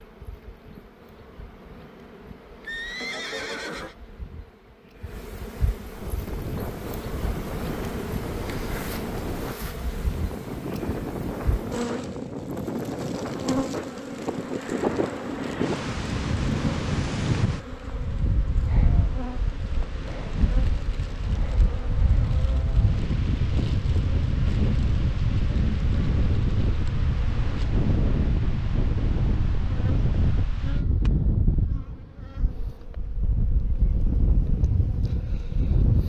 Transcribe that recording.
(no speech)